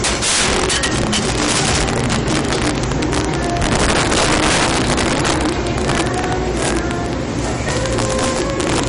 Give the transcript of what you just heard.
(no speech)